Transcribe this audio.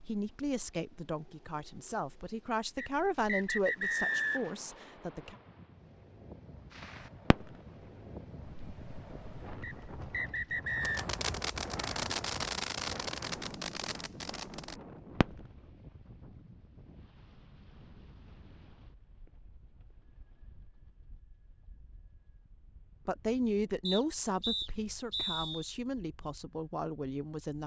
He neatly escaped the donkey cart himself, but he crashed the caravan into it with such force that the But they knew that no Sabbath peace or calm was humanly possible while William was in the